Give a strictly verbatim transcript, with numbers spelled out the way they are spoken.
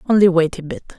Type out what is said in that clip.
Only wait a bit.